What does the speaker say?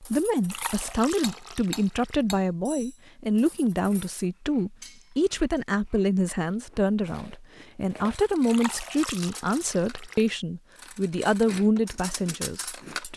The men, astounded to be interrupted by a boy and looking down to see two, each with an apple in his hands, turned around, and after a moment's scrutiny answered, patient with the other wounded passengers.